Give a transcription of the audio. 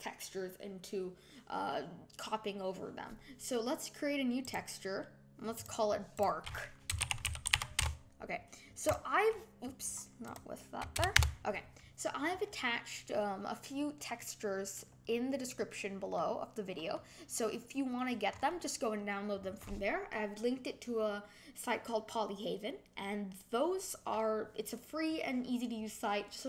textures into copying over them. So let's create a new texture, and let's call it bark. Okay, so oops, not with that there. Okay, so I've attached a few textures in the description below of the video. So if you want to get them, just go and download them from there. I've linked it to a site called Polyhaven, and it's a free and easy to use site. So